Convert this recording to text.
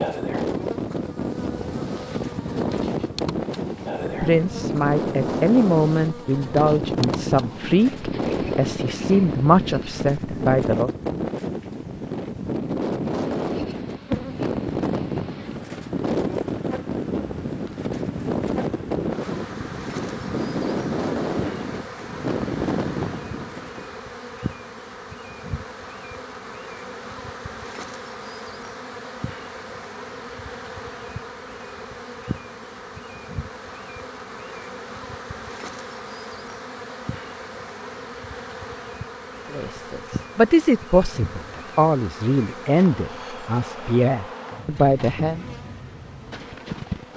Prince might at any moment indulge in some freak, as he seemed much upset by the loss. "But is it possible that all is really ended?" asked Pierre, by the hand.